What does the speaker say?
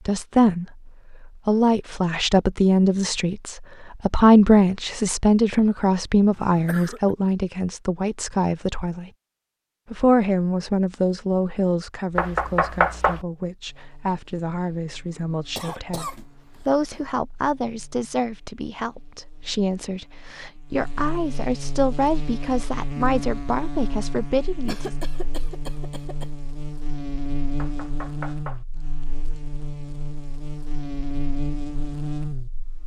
Just then, a light flashed up at the end of the streets. A pine branch, suspended from a crossbeam of iron, was outlined against the white sky of the twilight. Before him was one of those low hills covered with close-cut stubble which, after the harvest, resembled shaved hair. "Those who help others deserve to be helped," she answered. "Your eyes are still red because that miser Barwick has forbidden you to..."